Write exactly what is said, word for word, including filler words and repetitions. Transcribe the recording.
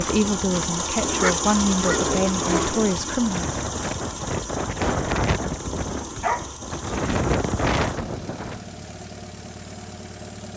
evildoers and the capture of one member of a gang of notorious criminals.